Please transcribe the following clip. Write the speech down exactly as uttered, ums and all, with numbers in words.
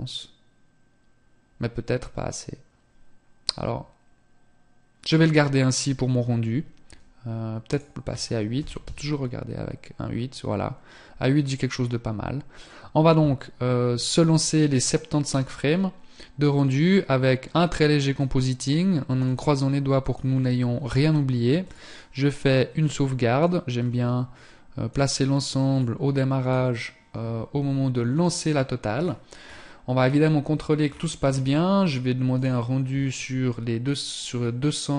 mais peut-être pas assez. Alors, je vais le garder ainsi pour mon rendu. Euh, peut-être le passer à huit, on peut toujours regarder avec un huit, voilà. À huit, j'ai quelque chose de pas mal. On va donc euh, se lancer les soixante-quinze frames de rendu avec un très léger compositing. En croisant les doigts pour que nous n'ayons rien oublié. Je fais une sauvegarde. J'aime bien euh, placer l'ensemble au démarrage euh, au moment de lancer la totale. On va évidemment contrôler que tout se passe bien. Je vais demander un rendu sur les deux, sur deux cents